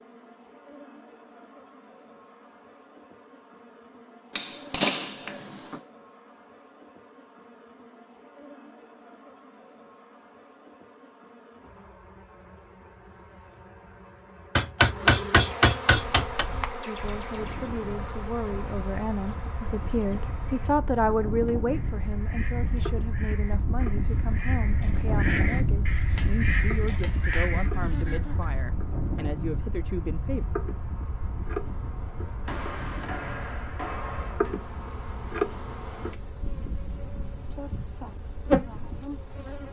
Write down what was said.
Had attributed to worry over Anna disappeared. He thought that I would really wait for him until he should have made enough money to come home and pay off the mortgage. You see your gift to go unharmed amid fire, and as you have hitherto been favored.